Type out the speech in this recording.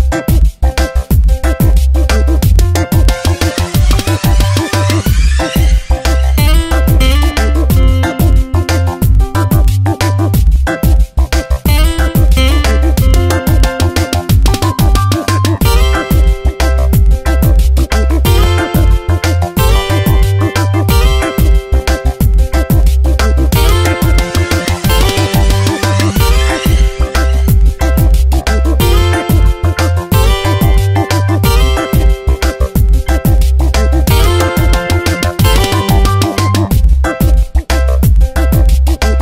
(no speech)